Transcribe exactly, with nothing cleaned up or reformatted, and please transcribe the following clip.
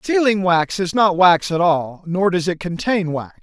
Sealing wax is not wax at all, nor does it contain wax.